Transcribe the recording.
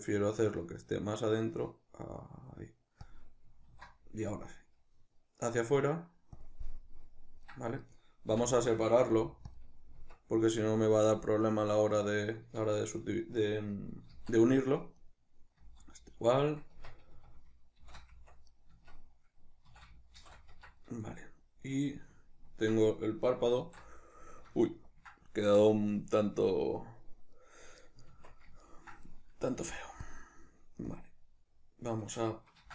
Prefiero hacer lo que esté más adentro. Ahí. Y ahora sí. Hacia afuera. ¿Vale? Vamos a separarlo. Porque si no me va a dar problema a la hora de unirlo. Esto igual. Vale. Y tengo el párpado. Uy. Quedado un tanto feo. Vale. Vamos a